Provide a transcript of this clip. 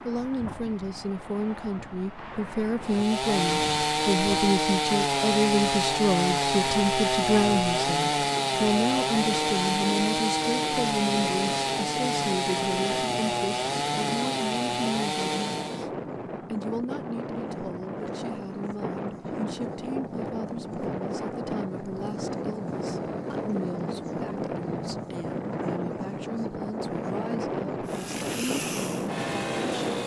Alone and friendless in a foreign country, her fair appearing friend, her hope in the future utterly destroyed, she attempted to drown herself. I now understand how my mother's grateful remembrance associated her with interests of more than one community of matters, and you will not need to be told what she had in mind when she obtained my father's promise at the time of her last illness. Cotton mills, factories, and manufacturing plants would rise up as